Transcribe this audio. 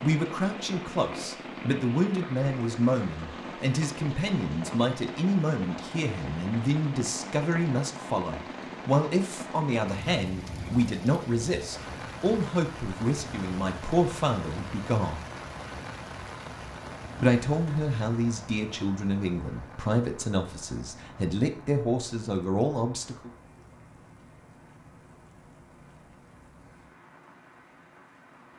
We were crouching close, but the wounded man was moaning, and his companions might at any moment hear him, and then discovery must follow. While if, on the other hand, we did not resist, all hope of rescuing my poor father would be gone. But I told her how these dear children of England, privates and officers, had leapt their horses over all obstacles.